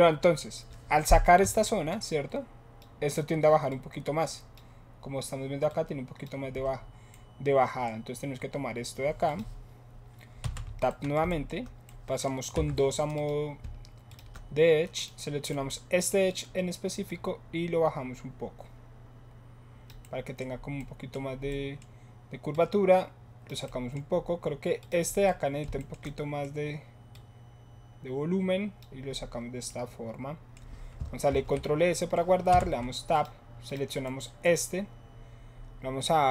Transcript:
Entonces, al sacar esta zona, ¿cierto? Esto tiende a bajar un poquito más. Como estamos viendo acá, tiene un poquito más de bajada. Entonces tenemos que tomar esto de acá. Tap nuevamente. Pasamos con 2 a modo de Edge. Seleccionamos este Edge en específico y lo bajamos un poco. Para que tenga como un poquito más de curvatura. Lo sacamos un poco. Creo que este de acá necesita un poquito más de volumen. Y lo sacamos de esta forma. Vamos a darle control S para guardar. Le damos Tab. Seleccionamos este. Vamos a